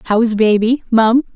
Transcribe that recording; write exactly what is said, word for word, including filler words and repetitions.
How's baby, Mom?